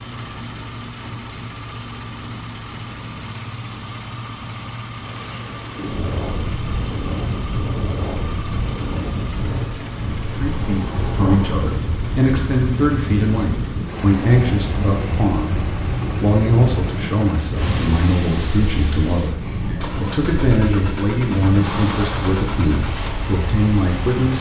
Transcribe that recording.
feet from each other and extended 30 feet in length when anxious about the farm, longing also to show myself and my noble screeching to mother. I took advantage of Lady Lorna's interest with the Queen to obtain my equipment